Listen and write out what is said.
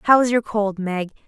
How is your cold, Meg?